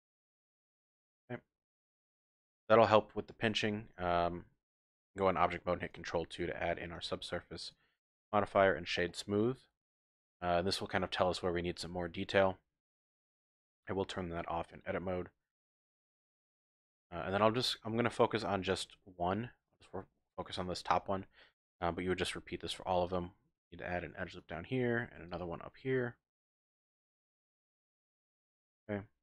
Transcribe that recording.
Okay. That'll help with the pinching. Go in object mode and hit Control 2 to add in our subsurface modifier and shade smooth. This will kind of tell us where we need some more detail. I will turn that off in edit mode. And then I'm going to focus on just one. I'll just focus on this top one. But you would just repeat this for all of them. You need to add an edge loop down here and another one up here. Okay.